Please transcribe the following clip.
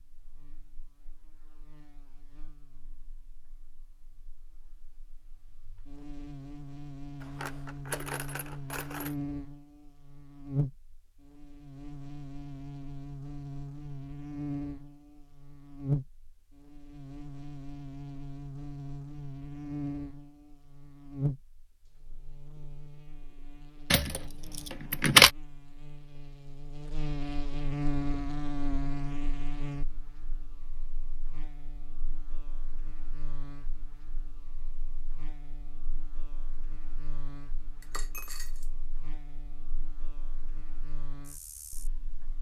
(no speech)